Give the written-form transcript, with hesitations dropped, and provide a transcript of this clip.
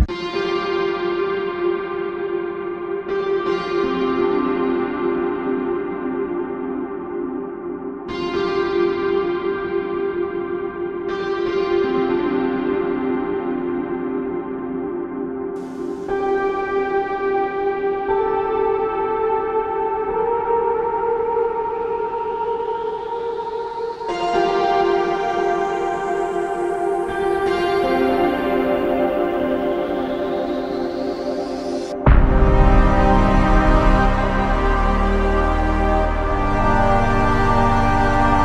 (no speech)